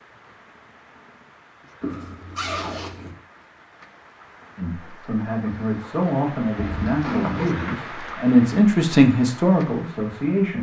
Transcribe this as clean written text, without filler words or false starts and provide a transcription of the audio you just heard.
From having heard so often of its natural beauties and its interesting historical associations.